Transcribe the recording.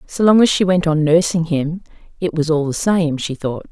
So long as she went on nursing him, it was all the same, she thought.